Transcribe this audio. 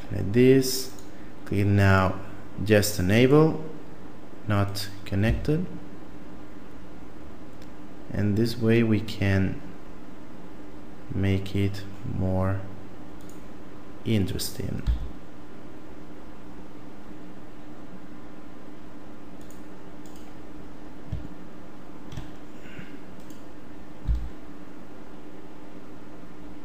like this. Click now just enable, not connected, and this way we can make it more interesting.